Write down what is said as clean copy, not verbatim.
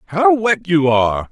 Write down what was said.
How wet you are!